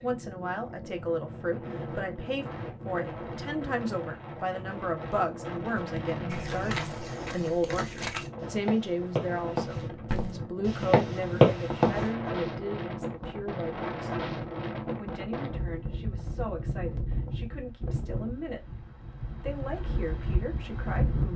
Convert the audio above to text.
Once in a while, I take a little fruit, but I pay for it 10 times over by the number of bugs and worms I get in his garden and the old orchard. Sammy Jay was there also, and his blue coat never ended better than it did against the pure white roots. When Jenny returned, she was so excited she couldn't keep still a minute. "They like here, Peter," she cried.